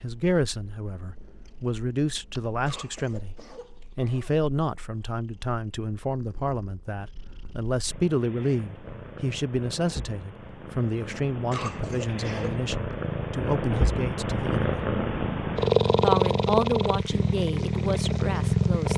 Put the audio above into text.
His garrison, however, was reduced to the last extremity, and he failed not from time to time to inform the Parliament that, unless speedily relieved, he should be necessitated, from the extreme want of provisions and ammunition, to open his gates to the enemy. Long and all the watching day it was wrath closed